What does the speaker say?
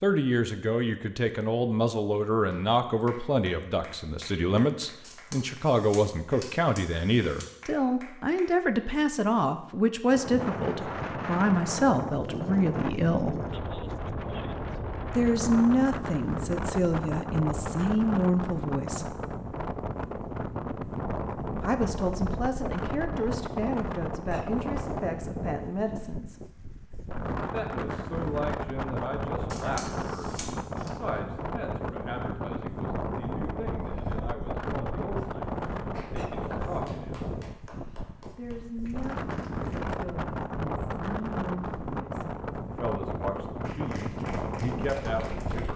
30 years ago, you could take an old muzzleloader and knock over plenty of ducks in the city limits. And Chicago wasn't Cook County then either. Still, I endeavored to pass it off, which was difficult, for I myself felt really ill. "There's nothing," said Sylvia in the same mournful voice. I was told some pleasant and characteristic anecdotes about injurious effects of patent medicines. That was so like Jim that I just laughed at her. Besides, that sort of advertising was a pretty new thing then, and I was one of the old timers taking the talking to. "There's nothing," Fellas watched the machine. He kept after the paper.